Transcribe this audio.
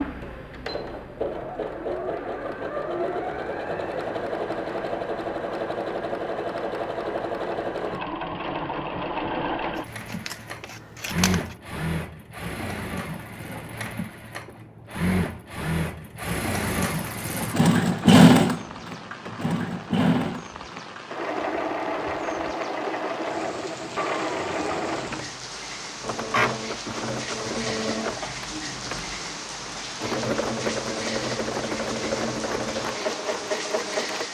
(no speech)